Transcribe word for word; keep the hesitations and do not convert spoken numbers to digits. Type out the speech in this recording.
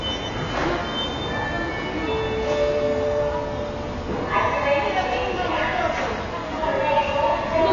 (no speech)